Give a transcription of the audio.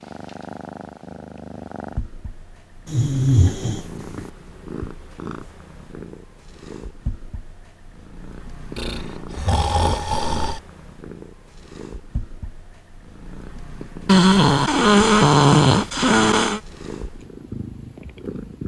(no speech)